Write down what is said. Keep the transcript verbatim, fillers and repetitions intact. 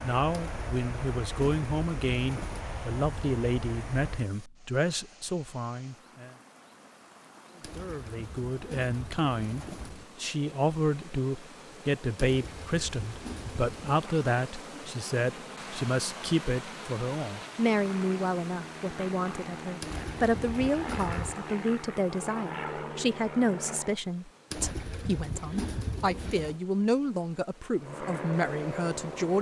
Now, when he was going home again, a lovely lady met him, dressed so fine and thoroughly good and kind. She offered to get the babe christened, but after that, she said she must keep it for her own. Mary knew well enough what they wanted of her, but of the real cause at the root of their desire, she had no suspicion. He went on, I fear you will no longer approve of marrying her to George